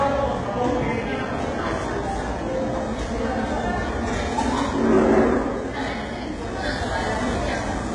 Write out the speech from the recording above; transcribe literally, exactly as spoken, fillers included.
(no speech)